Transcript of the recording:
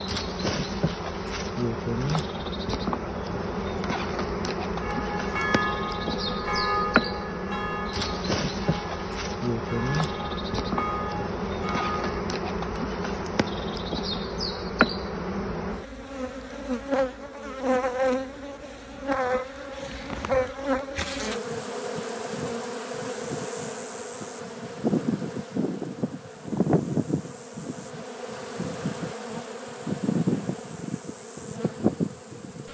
(no speech)